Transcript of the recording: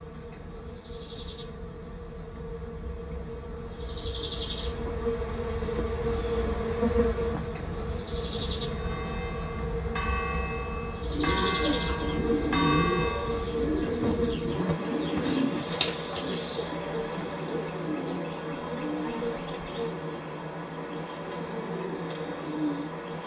(no speech)